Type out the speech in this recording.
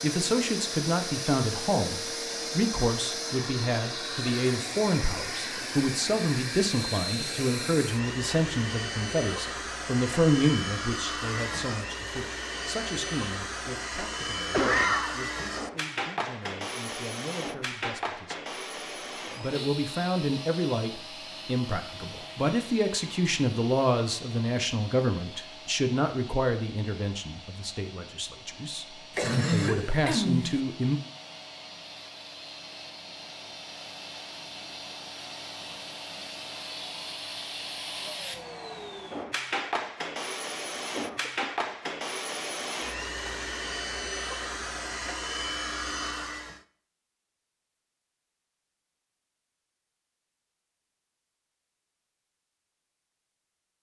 If associates could not be found at home, recourse would be had to the aid of foreign powers, who would seldom be disinclined to encouraging the dissensions of the Confederacy from the firm union of which they had so much to fear. Such a scheme, if practicable, would instantly degenerate into a military despotism, but it will be found in every light impracticable. But if the execution of the laws of the national government should not require the intervention of the state legislatures, they would pass into